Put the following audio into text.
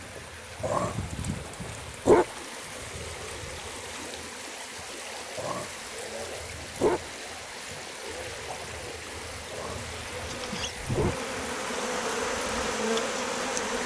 (no speech)